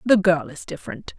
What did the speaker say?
The girl is different.